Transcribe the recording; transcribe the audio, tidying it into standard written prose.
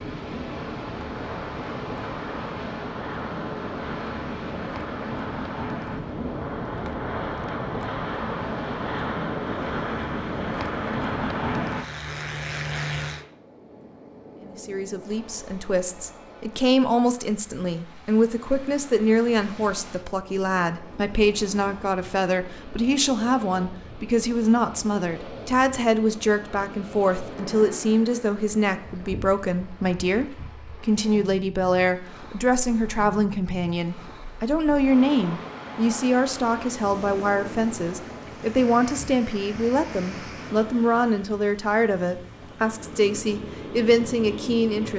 Series of leaps and twists. It came almost instantly, and with a quickness that nearly unhorsed the plucky lad. My page has not got a feather, but he shall have one, because he was not smothered. Tad's head was jerked back and forth, until it seemed as though his neck would be broken. "My dear," continued Lady Belair, addressing her traveling companion, "I don't know your name. You see, our stock is held by wire fences. If they want to stampede, we let them. Let them run until they're tired of it," asked Stacy, evincing a keen interest